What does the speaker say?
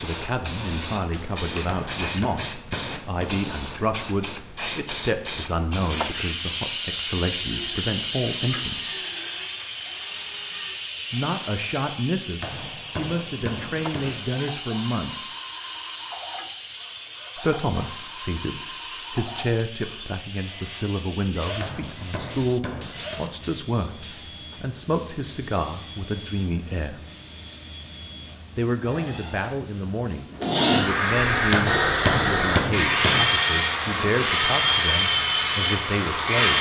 With a cabin entirely covered with moss, ivy and brushwood, its depth is unknown because the hot exhalations prevent all entrance. Not a shot misses. He must have been training those gunners for months. Sir Thomas, seated, his chair tipped back against the sill of a window, his feet on a stool, watched us work, and smoked his cigar with a dreamy air. They were going into battle in the morning, and with men who were engaged, officers who dared to talk to them as if they were slaves.